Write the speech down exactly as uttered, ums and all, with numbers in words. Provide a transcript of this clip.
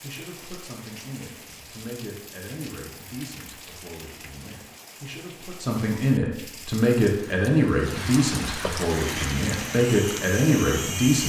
We should have put something in it to make it, at any rate, decent before we came in. We should have put something in it to make it, at any rate, decent before we came in. Make it, at any rate, decent.